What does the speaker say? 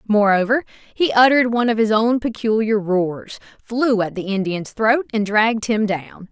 Moreover, he uttered one of his own peculiar roars, flew at the Indian's throat, and dragged him down.